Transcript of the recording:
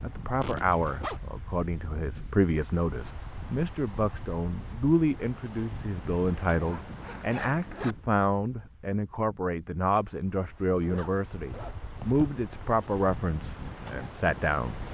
At the proper hour, according to his previous notice, Mr. Buckstone duly introduced his bill entitled "An Act to Found and Incorporate the Knobs Industrial University," moved its proper reference, and sat down.